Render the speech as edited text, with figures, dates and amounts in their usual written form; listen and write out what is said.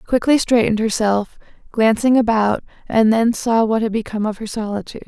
quickly straightened herself, glancing about, and then saw what had become of her solitude.